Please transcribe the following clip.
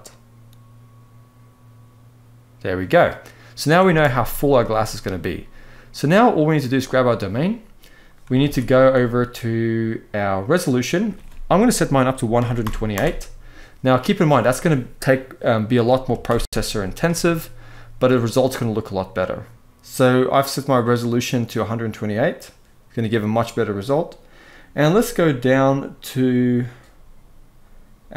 There we go. So now we know how full our glass is going to be. So now all we need to do is grab our domain. We need to go over to our resolution. I'm going to set mine up to 128. Now keep in mind, that's going to be a lot more processor intensive, but the result's going to look a lot better. So I've set my resolution to 128. It's going to give a much better result. And let's go down to